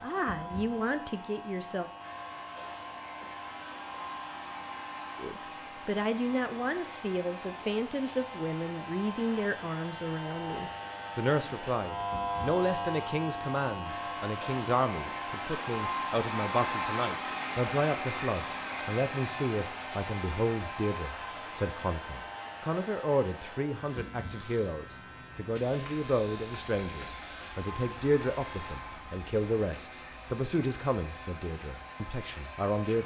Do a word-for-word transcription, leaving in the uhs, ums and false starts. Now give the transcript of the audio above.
Ah, you want to get yourself... But I do not want to feel the phantoms of women wreathing their arms around me. The nurse replied, no less than a king's command and a king's army could put me out of my bottle tonight. Now dry up the flood and let me see if I can behold Deirdre, said Connachar. Connachar ordered three hundred active heroes to go down to the abode of the strangers and to take Deirdre up with them and kill the rest. The pursuit is coming, said Deirdre. Complexion are on Deirdre.